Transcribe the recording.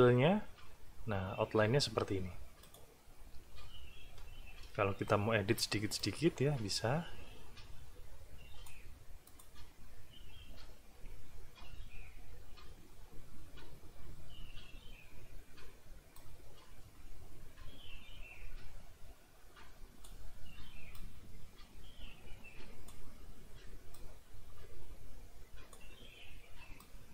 Nah, outline-nya seperti ini. Kalau kita mau edit sedikit-sedikit ya bisa.